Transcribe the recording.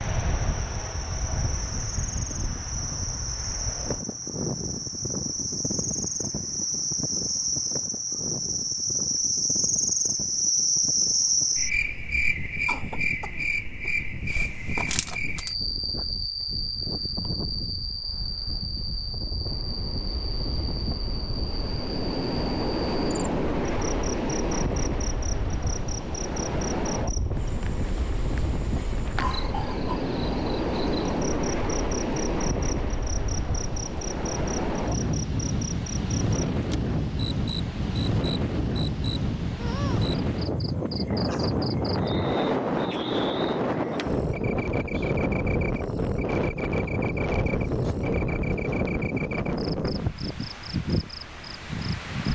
(no speech)